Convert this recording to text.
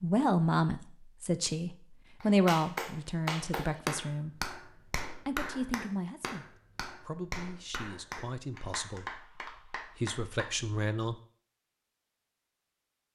"Well, Mama," said she, when they were all returned to the breakfast room, "and what do you think of my husband?" "Probably she is quite impossible," his reflection ran on.